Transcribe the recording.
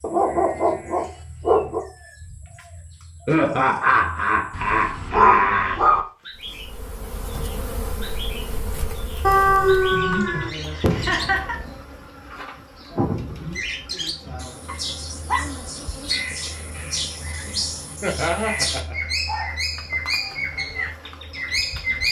(no speech)